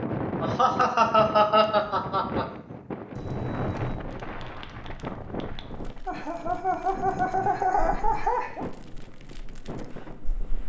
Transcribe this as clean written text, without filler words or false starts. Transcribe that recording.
(no speech)